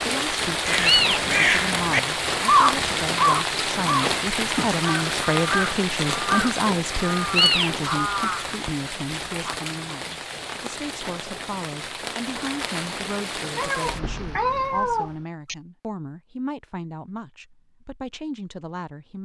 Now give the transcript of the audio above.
With his head among the spray of the acacias, and his eyes peering through the branches in acute scrutiny of him who was coming along. The States horse had followed, and behind him the roadster with the broken shoe, also an American. Former, he might find out much, but by changing to the latter, he